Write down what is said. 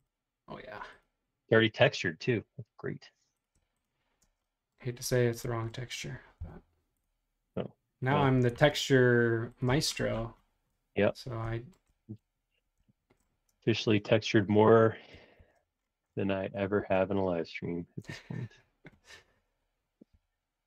Oh yeah. Very textured too. That's great. Hate to say it's the wrong texture. But now I'm the texture maestro. Yep. So I officially textured more than I ever have in a live stream at this point.